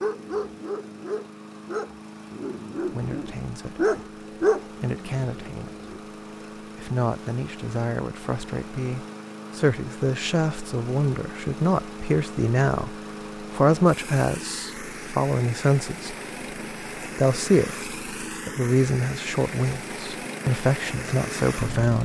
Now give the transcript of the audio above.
when it attains it, and it can attain it. If not, then each desire would frustrate be. Certes, the shafts of wonder should not pierce thee now, for as much as, following the senses, thou seest that the reason has short wings, and affection is not so profound.